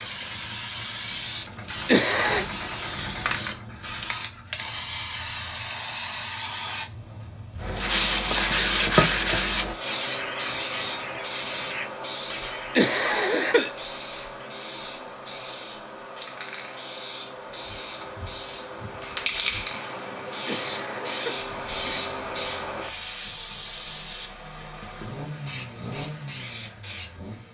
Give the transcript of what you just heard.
(no speech)